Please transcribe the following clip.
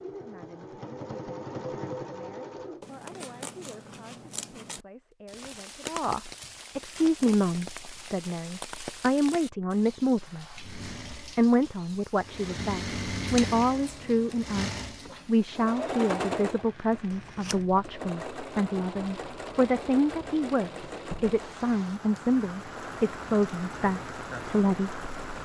He does not intend to be taken during the marriage, or otherwise he would have caused it to take place ere you went at all. Excuse me, Mum, said Mary. I am waiting on Miss Mortimer. And went on with what she was saying. When all is true in us, we shall feel the visible presence of the watchful and loving, for the thing that he works is its sign and symbol, its clothing back to Letty.